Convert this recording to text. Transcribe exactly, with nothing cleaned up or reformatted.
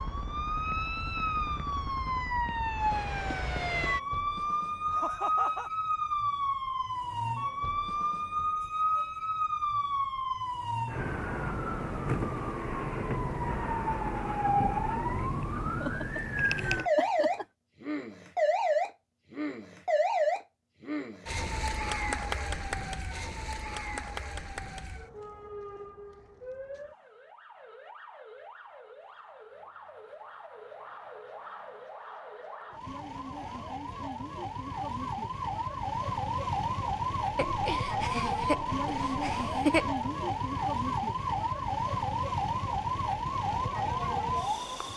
(no speech)